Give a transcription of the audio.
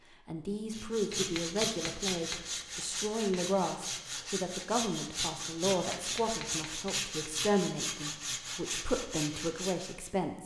and these proved to be a regular plague, destroying the grass, so that the government passed a law that squatters must help to exterminate them, which put them to a great expense.